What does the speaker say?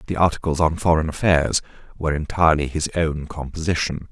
The articles on foreign affairs were entirely his own composition.